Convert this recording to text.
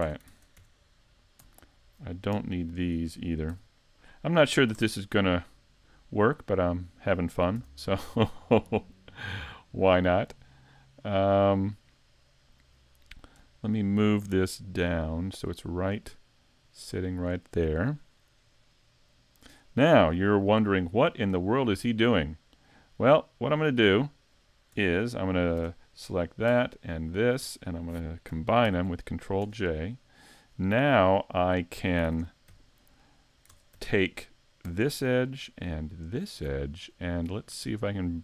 Right. I don't need these either. I'm not sure that this is going to work, but I'm having fun, so why not? Let me move this down so it's sitting right there. Now, you're wondering, what in the world is he doing? Well, what I'm going to do is I'm going to select that and this, and I'm going to combine them with Control-J. Now I can take this edge and let's see if I can